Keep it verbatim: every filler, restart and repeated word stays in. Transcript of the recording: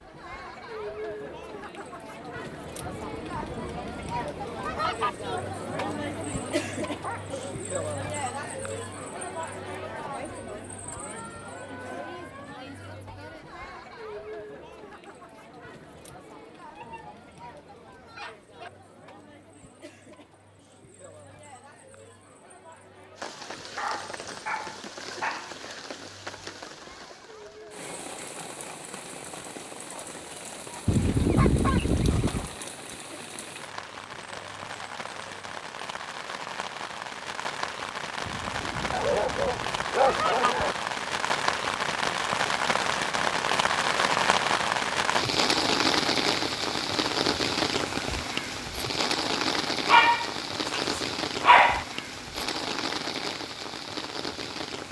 (no speech)